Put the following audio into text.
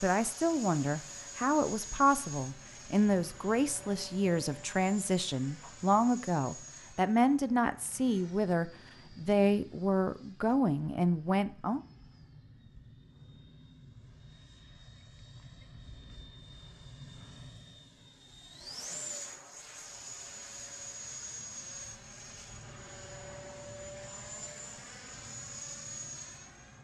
But I still wonder how it was possible in those graceless years of transition long ago that men did not see whither they were going and went on.